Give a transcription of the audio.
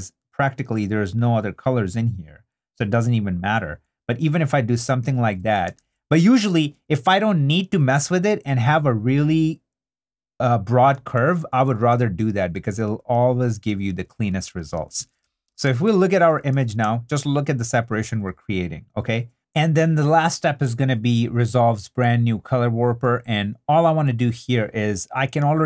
practically there's no other colors in here, so it doesn't even matter. But even if I do something like that, but usually if I don't need to mess with it and have a really broad curve, I would rather do that because it'll always give you the cleanest results. So if we look at our image now, just look at the separation we're creating, okay? And then the last step is going to be Resolve's brand new color warper. And all I want to do here is I can already